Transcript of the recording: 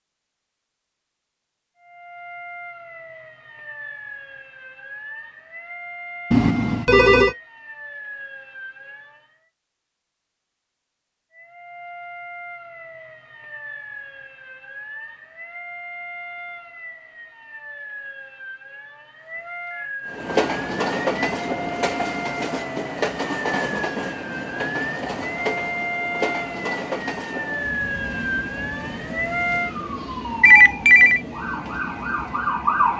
(no speech)